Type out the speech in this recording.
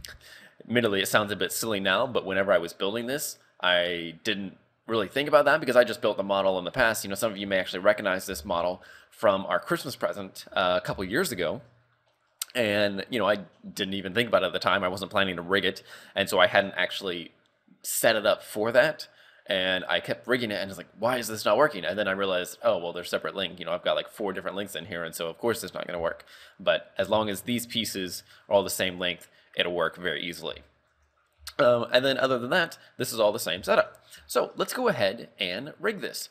Admittedly, it sounds a bit silly now, but whenever I was building this, I didn't really think about that because I just built the model in the past. You know, some of you may actually recognize this model from our Christmas present a couple years ago. And, you know, I didn't even think about it at the time. I wasn't planning to rig it. And so I hadn't actually set it up for that. And I kept rigging it and it's like, why is this not working? And then I realized, oh, well, they're separate link. You know, I've got like 4 different links in here. And so, of course, it's not going to work. But as long as these pieces are all the same length, it'll work very easily. And then other than that, this is all the same setup. So let's go ahead and rig this.